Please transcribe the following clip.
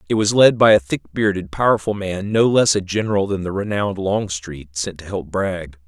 It was led by a thick-bearded, powerful man, no less a general than the renowned Longstreet, sent to help Bragg.